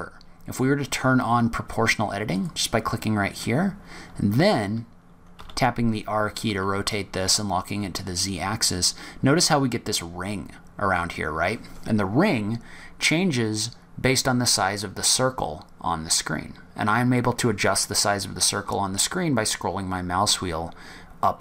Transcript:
If we were to turn on proportional editing just by clicking right here and then tapping the R key to rotate this and locking it to the Z axis, notice how we get this ring around here, right? And the ring changes based on the size of the circle on the screen. And I'm able to adjust the size of the circle on the screen by scrolling my mouse wheel